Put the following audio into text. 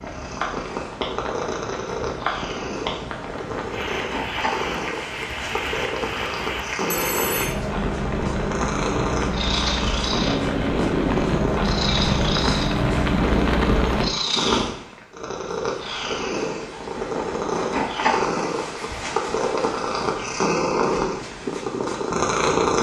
(no speech)